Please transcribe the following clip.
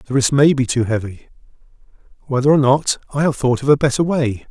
The risk may be too heavy. Whether or not, I have thought of a better way.